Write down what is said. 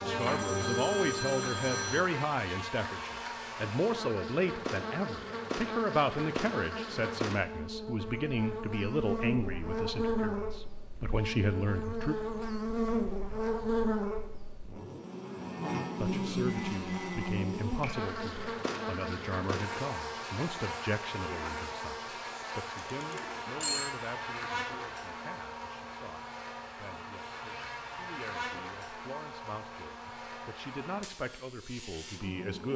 Scarboroughs have always held their head very high in Staffordshire, and more so of late than ever. "Take her about in the carriage," said Sir Magnus, who was beginning to be a little angry with this interference. But when she had learned the truth, such servitude became impossible to her. Another charmer had come, most objectionable in her sight, but to him no word of absolute encouragement had, as she thought, been yet spoken. The peculiarity of Florence Mountjoy that she did not expect other people to be as good